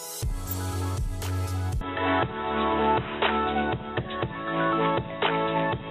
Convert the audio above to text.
(no speech)